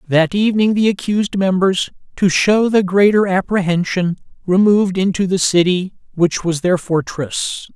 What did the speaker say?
That evening the accused members, to show the greater apprehension, removed into the city, which was their fortress.